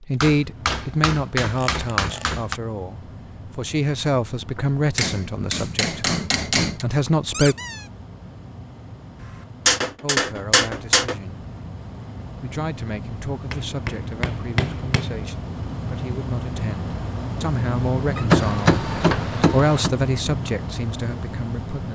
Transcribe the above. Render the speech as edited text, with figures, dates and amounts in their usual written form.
Indeed, it may not be a hard task, after all, for she herself has become reticent on the subject, and has not told her of our decision. We tried to make him talk of the subject of our previous conversation, but he would not attend, somehow more reconciled, or else the very subject seems to have become repugnant.